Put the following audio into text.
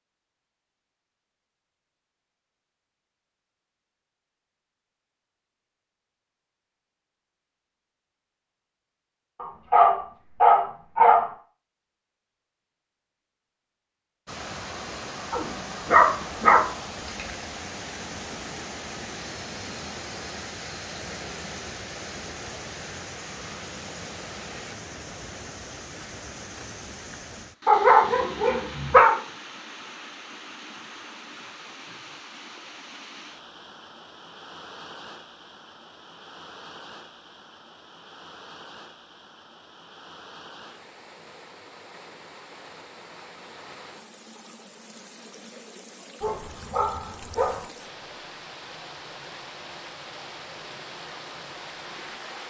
(no speech)